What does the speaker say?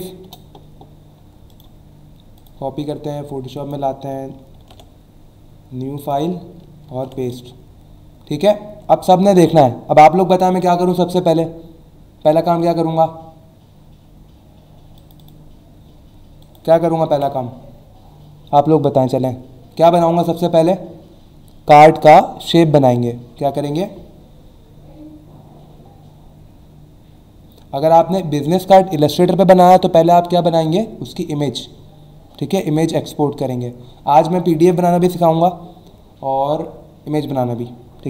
Copy करते हैं, Photoshop में लाते हैं, न्यू फाइल और पेस्ट। ठीक है, अब सब ने देखना है। अब आप लोग बताएं मैं क्या करूं। सबसे पहला काम क्या करूंगा, पहला काम आप लोग बताएं। चलें, क्या बनाऊंगा सबसे पहले, कार्ड का शेप बनाएंगे। क्या करेंगे, अगर आपने बिजनेस कार्ड इलस्ट्रेटर पे बनाया तो पहले आप क्या बनाएंगे, उसकी इमेज। ठीक है, इमेज एक्सपोर्ट करेंगे। आज मैं PDF बनाना भी सिखाऊंगा और इमेज बनाना भी।